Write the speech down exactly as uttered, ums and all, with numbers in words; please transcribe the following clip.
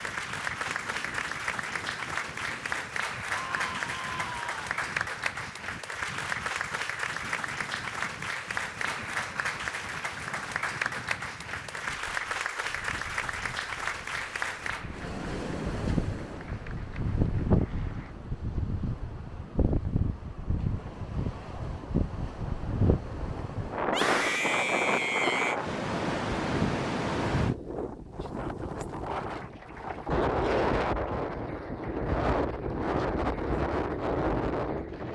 (no speech)